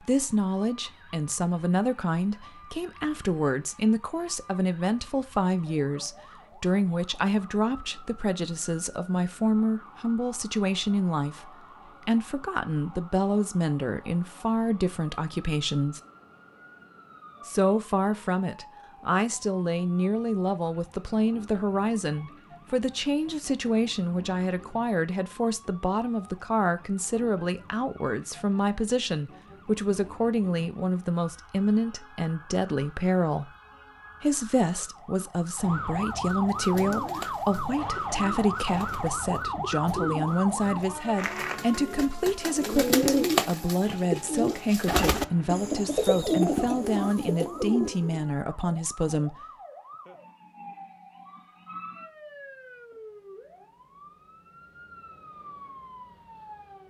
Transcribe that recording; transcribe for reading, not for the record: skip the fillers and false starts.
This knowledge, and some of another kind, came afterwards in the course of an eventful 5 years, during which I have dropped the prejudices of my former humble situation in life, and forgotten the bellows mender in far different occupations. So far from it, I still lay nearly level with the plane of the horizon, for the change of situation which I had acquired had forced the bottom of the car considerably outwards from my position, which was accordingly one of the most imminent and deadly peril. His vest was of some bright yellow material, a white taffety cap was set jauntily on one side of his head, and to complete his equipment, a blood-red silk handkerchief enveloped his throat and fell down in a dainty manner upon his bosom.